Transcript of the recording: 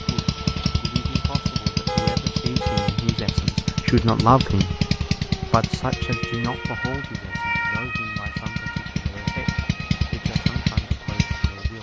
Would it be possible that whoever sees him in his essence should not love him? But such as do not behold his essence know him by some particular effects, which are sometimes opposed to their will.